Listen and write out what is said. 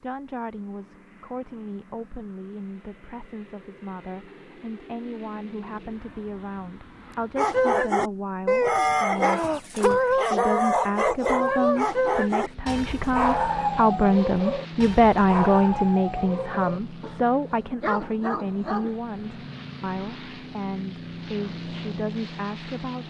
John Jardine was courting me openly in the presence of his mother and anyone who happened to be around. I'll just keep them a while, and if she doesn't ask about them the next time she comes, I'll burn them. You bet I'm going to make things hum. So I can offer you anything you want. And if she doesn't ask about